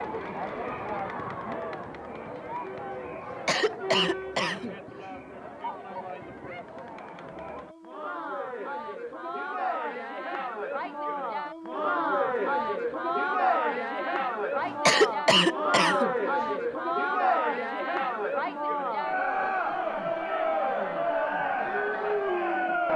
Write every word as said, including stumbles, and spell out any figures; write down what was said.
(no speech)